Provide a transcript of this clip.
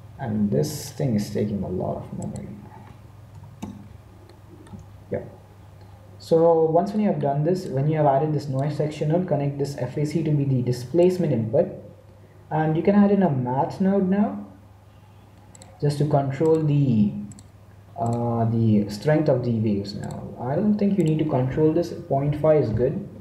and this thing is taking a lot of memory. Yeah. So once when you have done this, when you have added this noise section node, connect this FAC to be the displacement input, and you can add in a math node now just to control the strength of the waves. Now I don't think you need to control this. 0.5 is good.